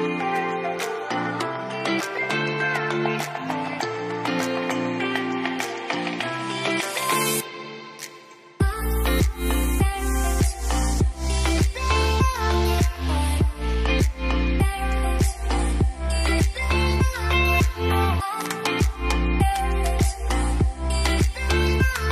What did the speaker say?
(no speech)